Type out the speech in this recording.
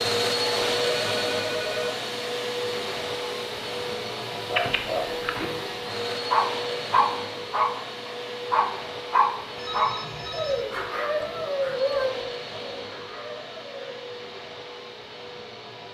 (no speech)